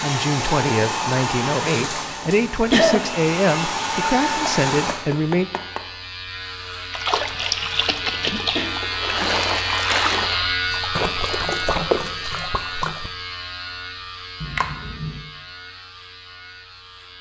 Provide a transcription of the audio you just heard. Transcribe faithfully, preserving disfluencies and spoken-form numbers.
On June twentieth, nineteen oh eight, at eight twenty-six a m, the craft ascended and remained